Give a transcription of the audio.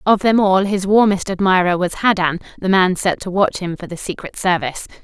Of them all, his warmest admirer was Hadan, the man set to watch him for the Secret Service.